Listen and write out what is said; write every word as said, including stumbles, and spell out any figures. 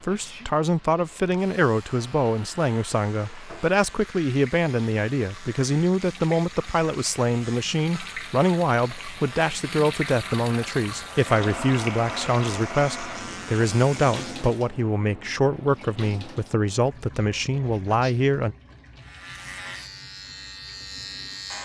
First, Tarzan thought of fitting an arrow to his bow and slaying Usanga, but as quickly he abandoned the idea, because he knew that the moment the pilot was slain, the machine, running wild, would dash the girl to death among the trees. If I refuse the Black Scoundrel's request, there is no doubt but what he will make short work of me, with the result that the machine will lie here until